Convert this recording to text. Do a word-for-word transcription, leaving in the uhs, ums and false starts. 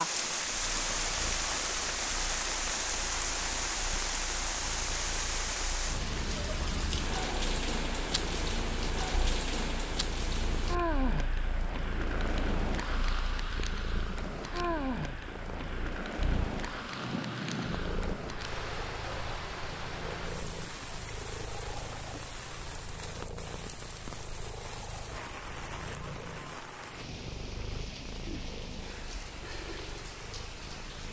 (no speech)